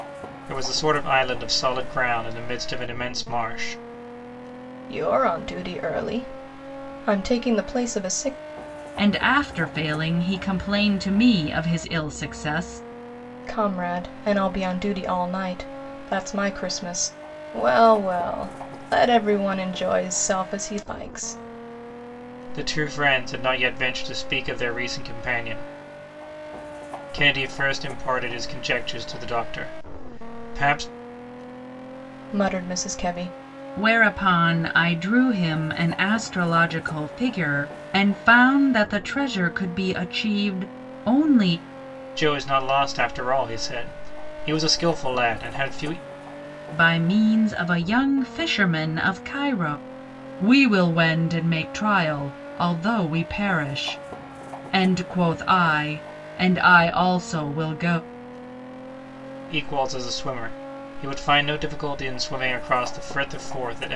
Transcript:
There was a sort of island of solid ground in the midst of an immense marsh. You're on duty early. I'm taking the place of a sick... And after failing, he complained to me of his ill success. Comrade, and I'll be on duty all night. That's my Christmas. Well, well, let everyone enjoy himself as he likes. The two friends had not yet ventured to speak of their recent companion. Kennedy first imparted his conjectures to the doctor. Perhaps... muttered Mrs. Kevy. Whereupon I drew him an astrological figure and found that the treasure could be achieved only... Joe is not lost after all, he said. He was a skillful lad and had few... by means of a young fisherman of Cairo. We will wend and make trial, although we perish. And quoth I, and I also will go. Equals as a swimmer. He would find no difficulty in swimming across the Firth of Forth at